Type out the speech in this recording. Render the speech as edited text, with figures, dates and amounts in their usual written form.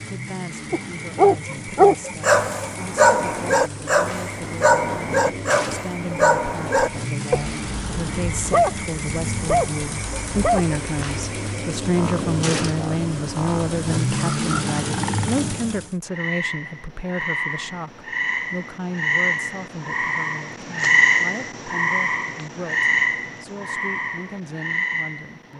Set toward the westward view. In plainer terms, the stranger from Rosemary Lane was no other than Captain Dragon. No tender consideration had prepared her for the shock. No kind word softened it to her when it came. Wyatt, Pembroke, and Gwilt, Searle Street, Lincoln's Inn, London.